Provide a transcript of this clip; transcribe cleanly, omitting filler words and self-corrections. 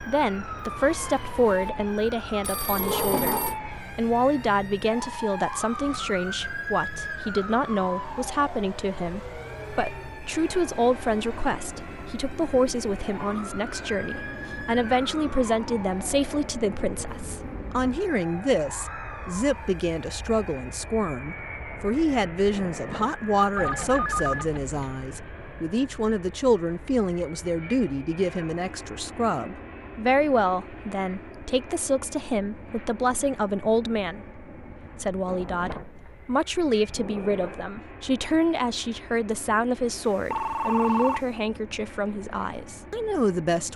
Then, the first stepped forward and laid a hand upon his shoulder, and Wali Dad began to feel that something strange, what, he did not know, was happening to him. But, true to his old friend's request, he took the horses with him on his next journey, and eventually presented them safely to the princess. On hearing this, Zip began to struggle and squirm, for he had visions of hot water and soap suds in his eyes, with each one of the children feeling it was their duty to give him an extra scrub. Very well, then, take the silks to him with the blessing of an old man, said Wali Dad, much relieved to be rid of them. She turned as she heard the sound of his sword and removed her handkerchief from his eyes. I know the best